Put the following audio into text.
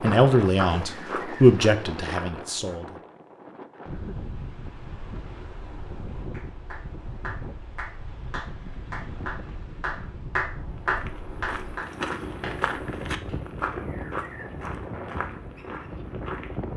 an elderly aunt who objected to having it sold.